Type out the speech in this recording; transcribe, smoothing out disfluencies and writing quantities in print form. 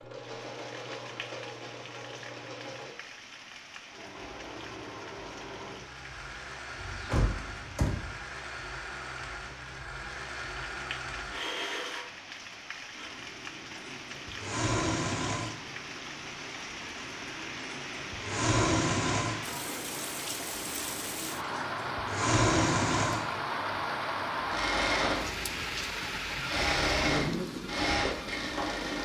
(no speech)